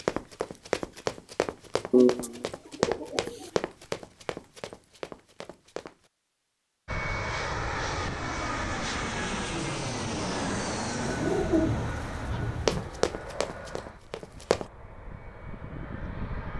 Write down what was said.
(no speech)